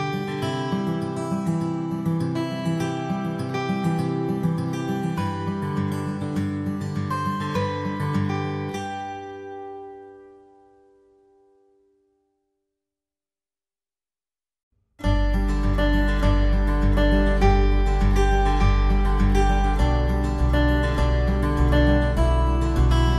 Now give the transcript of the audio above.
(no speech)